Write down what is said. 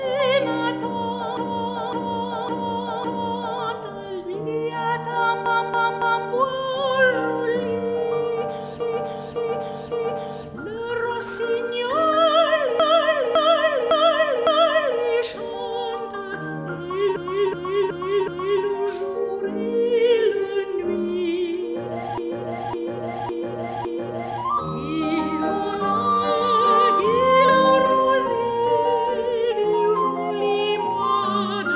(no speech)